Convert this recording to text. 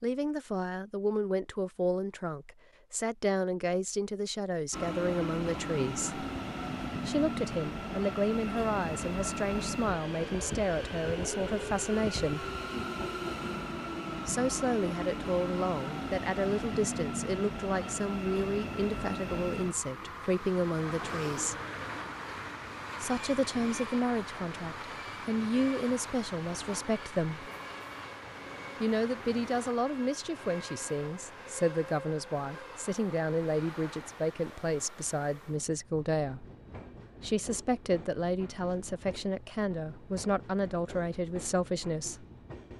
Leaving the fire, the woman went to a fallen trunk, sat down and gazed into the shadows gathering among the trees. She looked at him, and the gleam in her eyes and her strange smile made him stare at her in a sort of fascination. So slowly had it toiled along that at a little distance it looked like some weary, indefatigable insect creeping among the trees. Such are the terms of the marriage contract, and you in especial must respect them. You know that Biddy does a lot of mischief when she sings, said the governor's wife, sitting down in Lady Bridget's vacant place beside Mrs. Gildea. She suspected that Lady Tallant's affectionate candour was not unadulterated with selfishness.